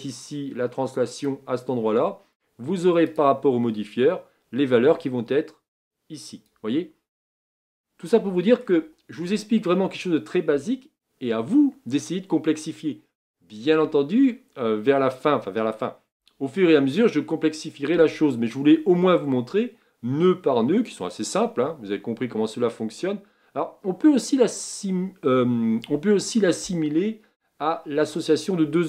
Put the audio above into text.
ici la translation à cet endroit-là, vous aurez par rapport au modifieur les valeurs qui vont être ici. Voyez? Tout ça pour vous dire que je vous explique vraiment quelque chose de très basique et à vous d'essayer de complexifier. Bien entendu, vers la fin, au fur et à mesure, je complexifierai la chose, mais je voulais au moins vous montrer nœud par nœud, qui sont assez simples, hein, vous avez compris comment cela fonctionne. Alors, on peut aussi l'assimiler à l'association de deux